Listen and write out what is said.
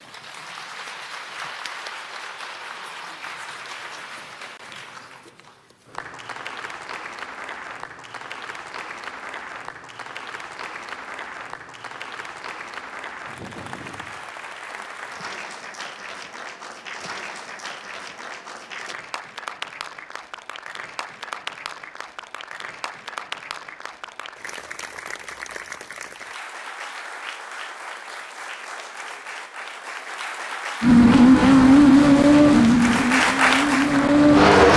(no speech)